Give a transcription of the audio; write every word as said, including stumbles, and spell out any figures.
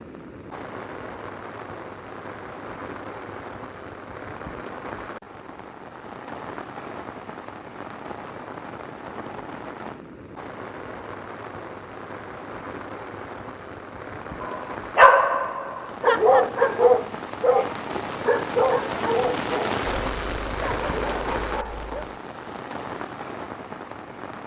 (no speech)